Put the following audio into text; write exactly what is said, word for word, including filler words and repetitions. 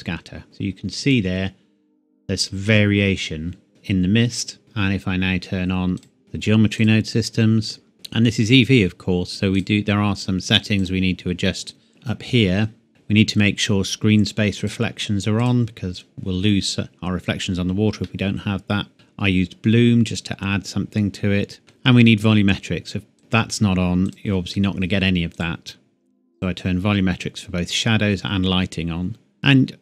scatter. So you can see there, there's variation in the mist. And if I now turn on the geometry node systems, and this is Eevee, of course, so we do, there are some settings we need to adjust up here. We need to make sure screen space reflections are on, because we'll lose our reflections on the water if we don't have that. I used Bloom just to add something to it. And we need volumetrics. If that's not on, you're obviously not going to get any of that. So I turn volumetrics for both shadows and lighting on. And